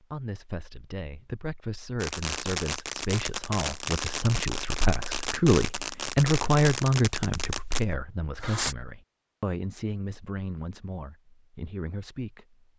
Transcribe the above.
On this festive day, the breakfast served in the servants' spacious hall was a sumptuous repast, truly, and required longer time to prepare than was customary. Joy in seeing Miss Vrain once more, in hearing her speak,